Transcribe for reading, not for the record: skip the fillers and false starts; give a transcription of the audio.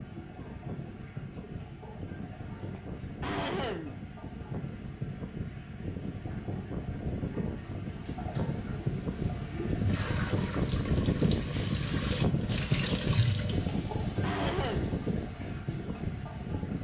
(no speech)